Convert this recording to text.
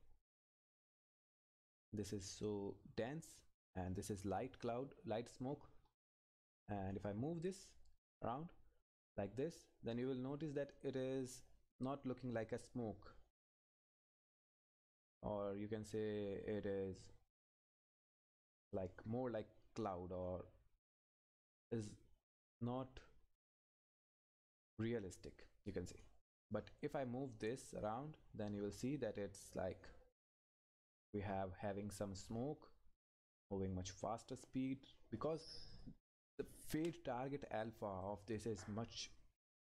This is so dense, and this is light cloud, light smoke. And if I move this around like this, then you will notice that it is not looking like a smoke, or you can say it is like more like cloud, or is not realistic, you can say. But if I move this around, then you will see that it's like we have having some smoke moving much faster speed, because the fade target alpha of this is much